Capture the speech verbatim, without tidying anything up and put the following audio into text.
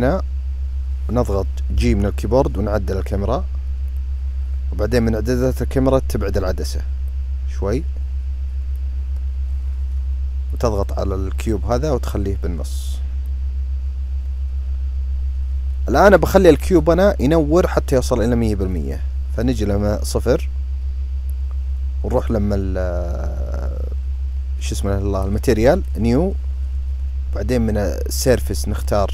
هنا نضغط جي من الكيبورد ونعدل الكاميرا، وبعدين من اعدادات الكاميرا تبعد العدسة شوي وتضغط على الكيوب هذا وتخليه بالنص. الآن بخلي الكيوب أنا ينور حتى يوصل إلى مية بالمية، فنجي لما صفر ونروح لما شو اسمه الله الماتيريال نيو، بعدين من السيرفس نختار